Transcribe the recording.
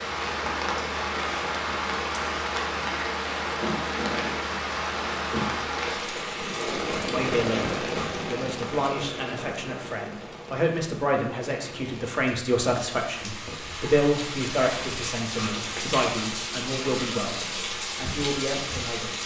My dear Lady, your most obliged and affectionate friend, I hope Mr. Brydon has executed the frames to your satisfaction. The bills he is directed to send to me, to Guy Boots, and all will be well, and you will be able to know them.